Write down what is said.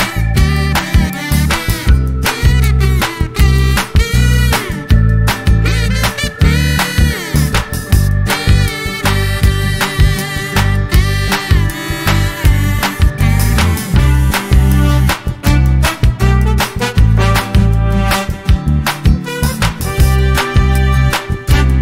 (no speech)